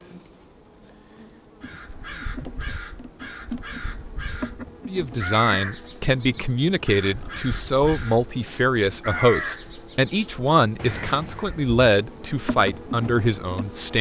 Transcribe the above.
Of design can be communicated to so multifarious a host, and each one is consequently led to fight under his own standard.